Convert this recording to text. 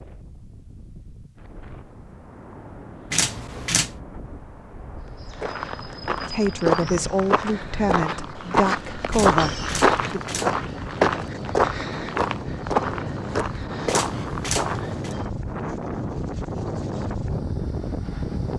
Hatred of his old lieutenant, Doc Kova.